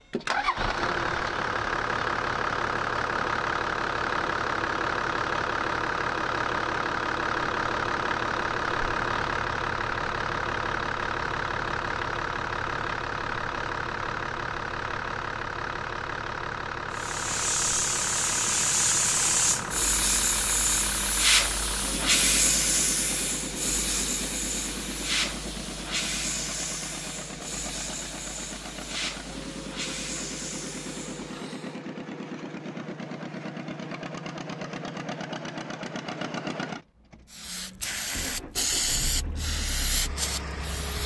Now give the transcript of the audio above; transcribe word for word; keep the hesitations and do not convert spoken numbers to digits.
(no speech)